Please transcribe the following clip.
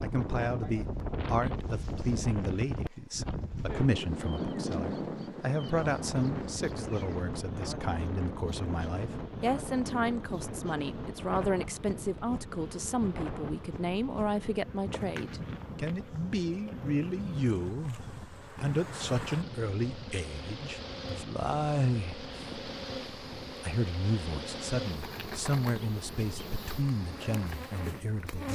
I compiled The Art of Pleasing the Ladies, a commission from a bookseller. I have brought out some 6 little works of this kind in the course of my life. Yes, and time costs money. It's rather an expensive article to some people we could name, or I forget my trade. Can it be really you? And at such an early age of life? I heard a new voice suddenly, somewhere in the space between the general and the irritable